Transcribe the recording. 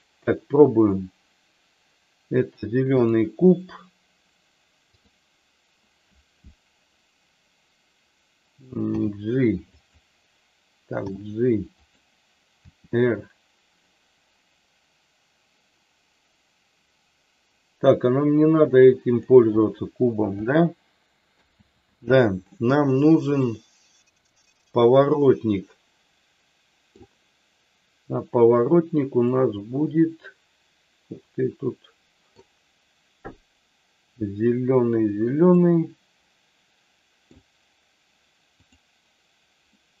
Так, пробуем. Это зеленый куб. G. Так, G. R. Так, а нам не надо этим пользоваться кубом, да? Да, нам нужен поворотник. А поворотник у нас будет... Тут зеленый.